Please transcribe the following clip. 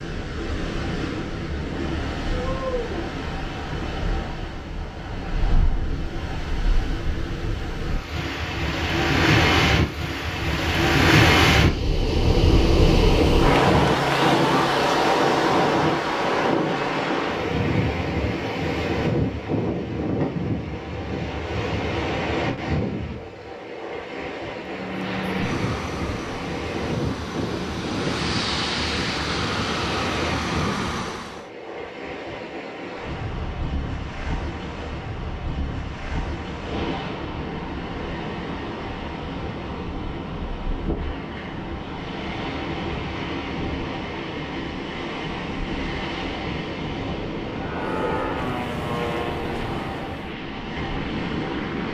(no speech)